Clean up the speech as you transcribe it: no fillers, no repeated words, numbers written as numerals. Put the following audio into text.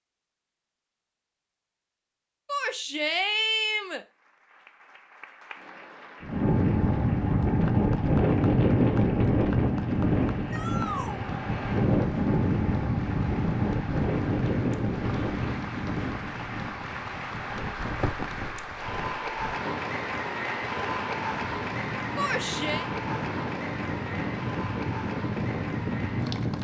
For shame! For shame!